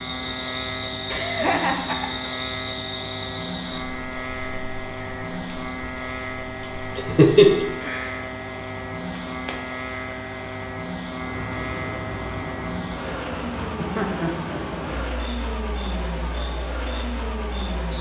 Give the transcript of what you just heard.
(no speech)